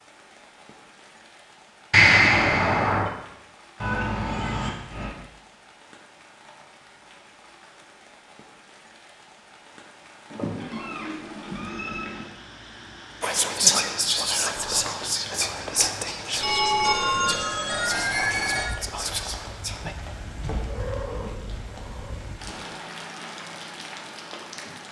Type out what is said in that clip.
(no speech)